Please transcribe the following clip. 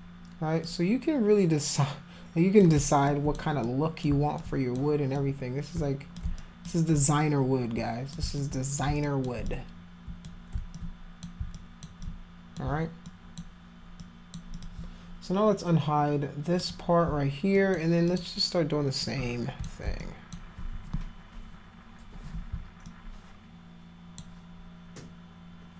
Right, so you can really decide what kind of look you want for your wood and everything. This is designer wood, guys. This is designer wood. All right. So now let's unhide this part right here, and then let's just start doing the same thing.